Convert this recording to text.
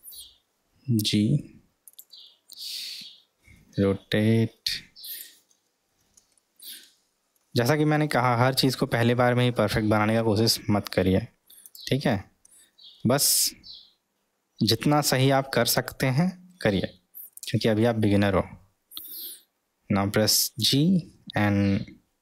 G, rotate. जैसा कि मैंने कहा, हर चीज़ को पहले बार में ही परफेक्ट बनाने का कोशिश मत करिए, ठीक है। बस जितना सही आप कर सकते हैं करिए, क्योंकि अभी आप बिगिनर हो। Now press G and